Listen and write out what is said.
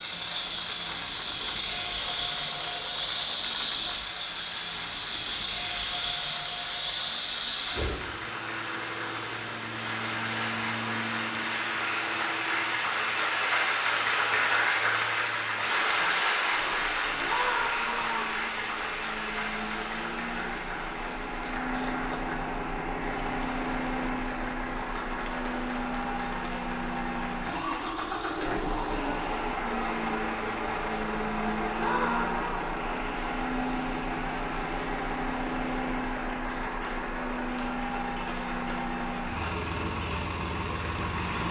(no speech)